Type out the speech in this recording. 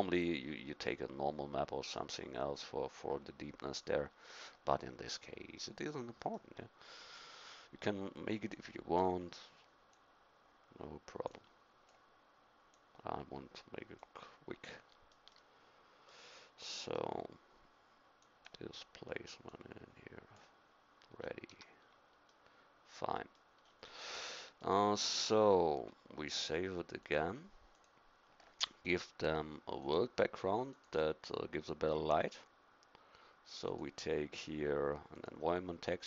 Normally you take a normal map or something else for the deepness there, but in this case it isn't important. Yeah? You can make it if you want, no problem. I want to make it quick. So this placement in here, ready, fine. So we save it again, give them a world background that gives a better light. So we take here an environment text